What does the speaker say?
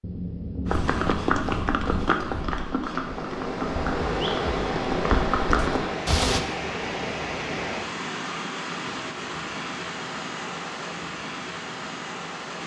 (no speech)